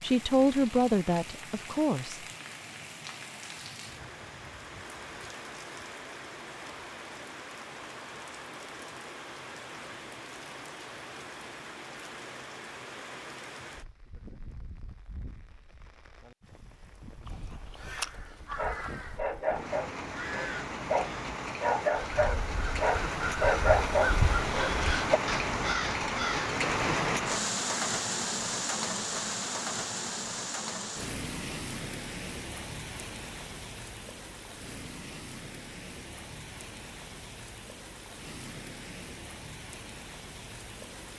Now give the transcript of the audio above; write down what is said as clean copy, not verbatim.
She told her brother that, of course.